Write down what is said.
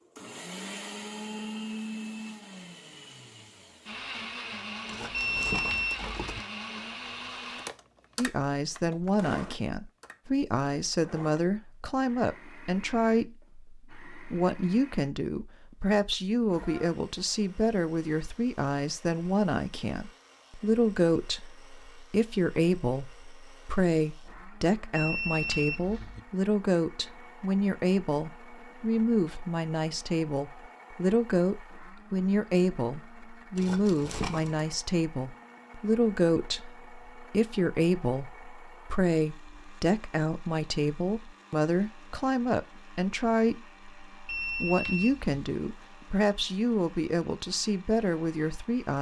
"3 eyes, then 1 eye can't." "3 eyes," said the mother. "Climb up and try what you can do. Perhaps you will be able to see better with your 3 eyes than 1 eye can." "Little goat, if you're able, pray deck out my table. Little goat, when you're able, remove my nice table. Little goat, when you're able, remove my nice table. Little goat, if you're able, pray deck out my table." "Mother, climb up and try what you can do. Perhaps you will be able to see better with your 3 eyes